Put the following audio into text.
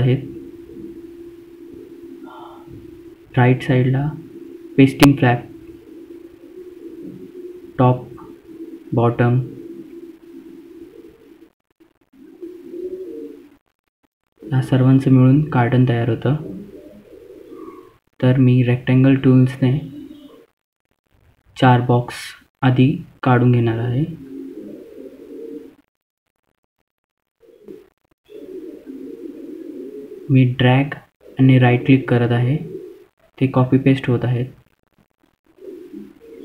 आहेत. राईट साईडला pasting flap, top, bottom, या सर्वांचं मिळून कार्टन तयार होतं. तर मी रेक्टँगल टूल्सने 4 बॉक्स आधी काढून घेणार आहे. मी ड्रॅग आणि राईट क्लिक करत आहे, ते कॉपी पेस्ट होत आहेत.